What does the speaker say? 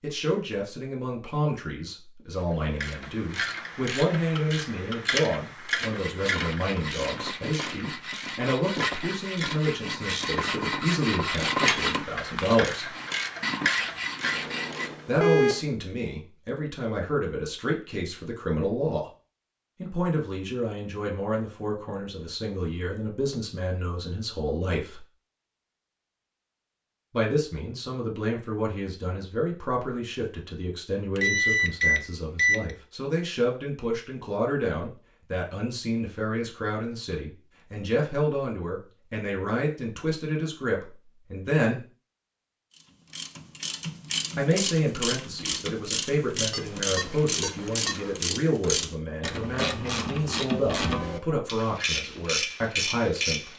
It showed Jeff sitting among palm trees, as all mining men do, with one hand on his knee and a dog, one of those regular mining dogs, at his feet, and a look of piercing intelligence in his face that would easily account for $40,000. That always seemed to me, every time I heard of it, a straight case for the criminal law. In point of leisure, I enjoyed more in the four corners of a single year than a businessman knows in his whole life. By this means, some of the blame for what he has done is very properly shifted to the extenuating circumstances of his life. So they shoved and pushed and clawed her down, that unseen nefarious crowd in the city, and Jeff held on to her, and they writhed and twisted at his grip, and then... I may say in parentheses that it was a favorite method in Mariposa if you wanted to get at the real worth of a man to imagine him clean sold up, put up for auction as it were, act of hyacinth,